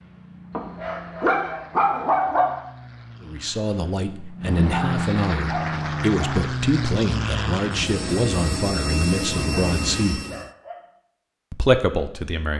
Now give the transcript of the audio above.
We saw the light, and in half an hour, it was but too plain that a large ship was on fire in the midst of the broad sea. Applicable to the American